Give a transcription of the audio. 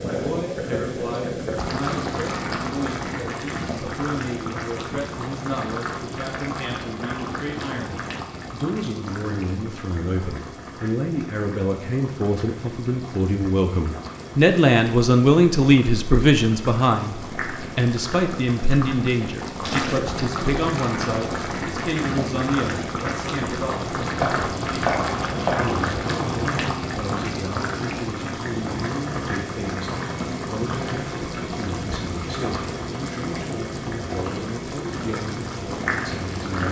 Doors of the drawing room were thrown open, and Lady Arabella came forth and offered them cordial welcome. Ned Land was unwilling to leave his provisions behind, and despite the impending danger, he clutched his pig on one side, his kangaroos on the other, and scampered off as fast as he could. Those are the articles to which include room, two things, those utensils which do not conceal the sea, and traditional articles borrowed in the coast, yet neither float, nor sails, nor